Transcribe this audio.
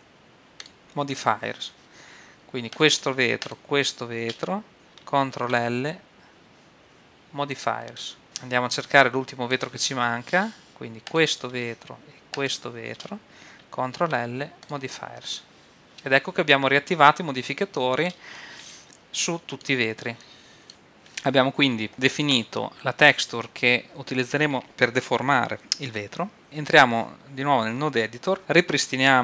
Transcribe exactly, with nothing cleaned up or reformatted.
modifiers, quindi questo vetro, questo vetro, control L, modifiers. Andiamo a cercare l'ultimo vetro che ci manca, quindi questo vetro e questo vetro, control L, modifiers. Ed ecco che abbiamo riattivato i modificatori su tutti i vetri. Abbiamo quindi definito la texture che utilizzeremo per deformare il vetro. Entriamo di nuovo nel node editor, ripristiniamo